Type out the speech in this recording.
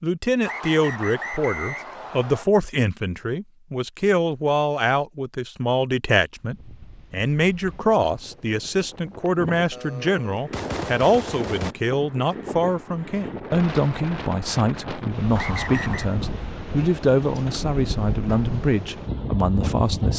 Lieutenant Theodoric Porter, of the 4th Infantry, was killed while out with a small detachment, and Major Cross, the assistant quartermaster general, had also been killed not far from camp. Owned Donkey, by sight, we were not on speaking terms, who lived over on the Surrey side of London Bridge, among the fastnesses